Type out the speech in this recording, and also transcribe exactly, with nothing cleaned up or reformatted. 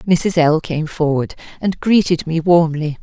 Missus L came forward and greeted me warmly.